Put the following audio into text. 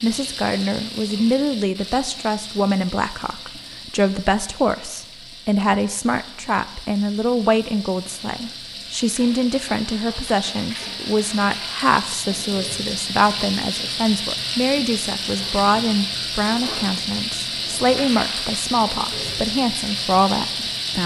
Mrs. Gardner was admittedly the best-dressed woman in Black Hawk, drove the best horse, and had a smart trap and a little white and gold sleigh. She seemed indifferent to her possessions, was not half so solicitous about them as her friends were. Mary Dusak was broad and brown of countenance, slightly marked by smallpox, but handsome for all that.